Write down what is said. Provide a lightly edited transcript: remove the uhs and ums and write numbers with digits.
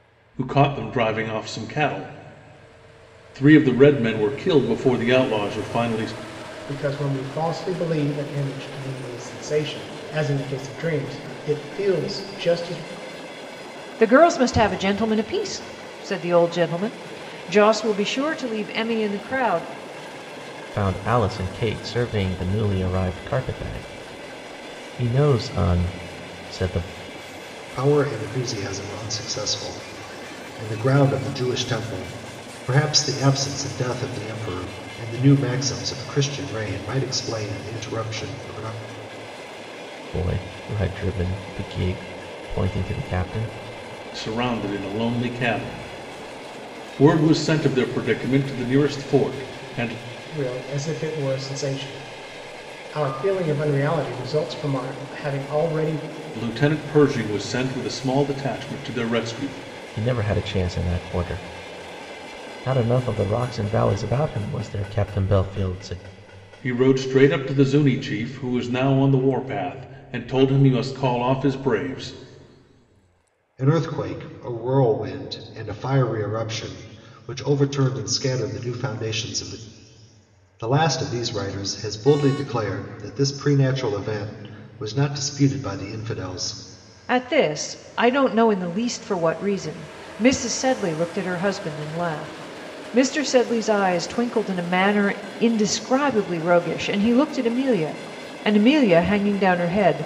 who caught them driving off some cattle. 3 of the red men were killed before the outlaws were finally... Because when we falsely believe an image to be a sensation, as in the case of dreams, it feels just as... The girls must have a gentleman apiece, said the old gentleman. Joss will be sure to leave Emmy in the crowd. Found Alice and Kate surveying the newly arrived carpetbag. He knows, said the... Power and enthusiasm unsuccessful. In the ground of the Jewish temple, perhaps the absence and death of the emperor and the new maxims of the Christian reign might explain the interruption of an boy who had driven the gig, pointing to the captain. Surrounded in a lonely cabin. Word was sent of their predicament to the nearest fort, and... Real, as if it were a sensation. Our feeling of unreality results from our having already... Lieutenant Pershing was sent with a small detachment to their rescue. He never had a chance in that quarter. Not enough of the rocks and valleys about him was there, Captain Belfield said. He rode straight up to the Zuni chief, who was now on the warpath, and told him he must call off his braves. An earthquake, a whirlwind, and a fiery eruption, which overturned and scattered the new foundations of the... The last of these writers has boldly declared that this preternatural event was not disputed by the infidels. At this, I don't know in the least for what reason, Mrs. Sedley looked at her husband and laughed. Mr. Sedley's eyes twinkled in a manner indescribably roguish, and he looked at Amelia, and Amelia, hanging down her head,